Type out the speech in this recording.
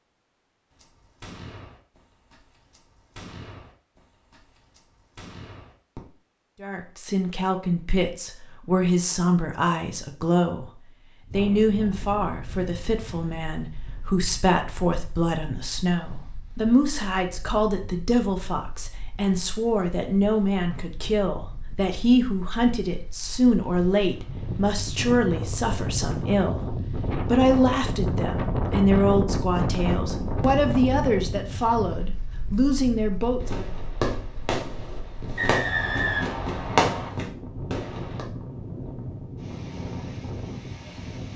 Dark Sinkalkan pits were his sombre eyes aglow. They knew him far for the fitful man who spat forth blood on the snow. The Moosehides called it the devil fox, and swore that no man could kill, that he who hunted it soon or late must surely suffer some ill. But I laughed at them and their old squaw tales. What of the others that followed, losing their boats?